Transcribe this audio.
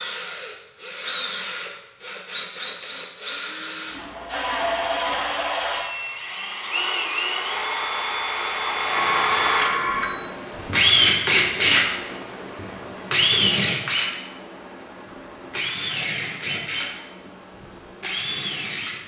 (no speech)